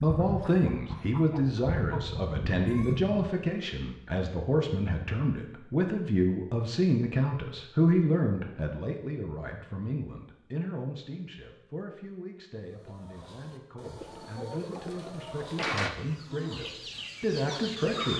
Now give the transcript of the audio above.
Of all things, he was desirous of attending the jollification, as the horseman had termed it, with a view of seeing the Countess, who he learned had lately arrived from England, in her own steamship, for a few weeks' stay upon the Atlantic coast, and a visit to his prospective husband, Gravis. His act of treachery